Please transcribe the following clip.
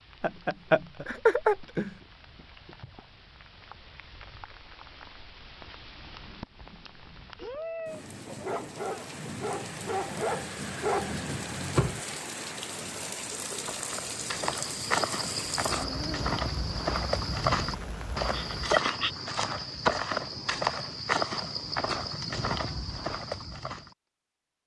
(no speech)